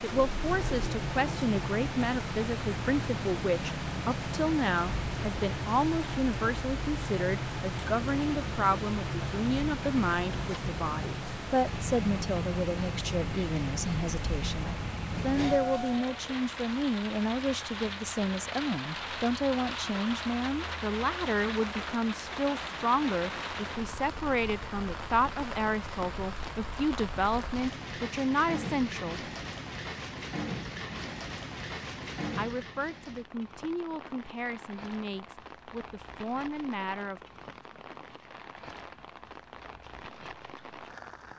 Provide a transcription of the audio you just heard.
It will force us to question a great metaphysical principle which, up till now, has been almost universally considered as governing the problem of the union of the mind with the body. But, said Matilda with a mixture of eagerness and hesitation, then there will be no change for me, and I wish to give the same as Ellen. Don't I want change, ma'am? The latter would become still stronger if we separated from the thought of Aristotle a few developments which are not essential. I refer to the continual comparison he makes with the form and matter of